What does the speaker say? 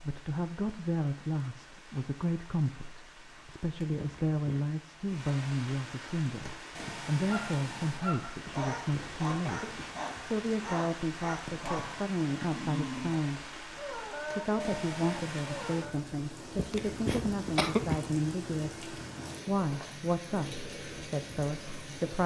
But to have got there at last was a great comfort, especially as there were lights still burning in the office window, and therefore some hope that she was not too late. Sylvia's galloping thoughts were caught suddenly outside his phone. She felt that he wanted her to say something, but she could think of nothing besides an ambiguous, "Why, what's up?" said Philip, surprised.